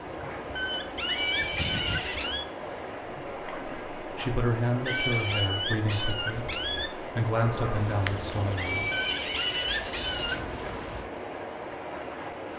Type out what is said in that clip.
She put her hands up to her hair, breathing quickly, and glanced up and down the stone wall.